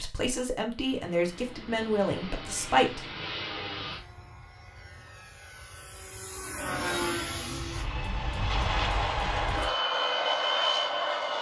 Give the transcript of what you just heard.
places empty, and there's gifted men willing, but the spite.